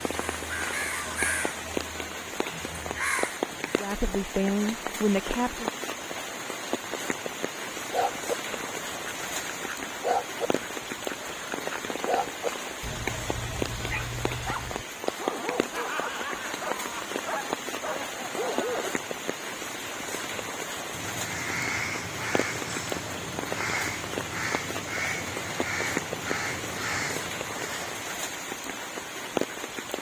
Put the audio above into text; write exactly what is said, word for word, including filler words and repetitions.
Rapidly failing when the captive